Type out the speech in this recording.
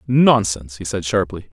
"Nonsense," he said sharply.